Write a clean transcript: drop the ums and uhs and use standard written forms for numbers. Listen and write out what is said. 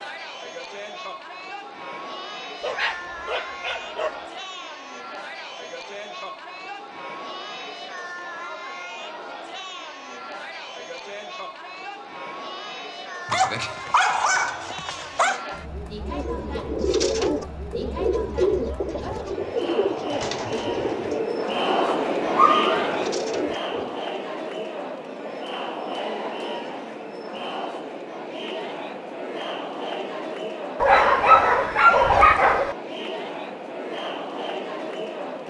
(no speech)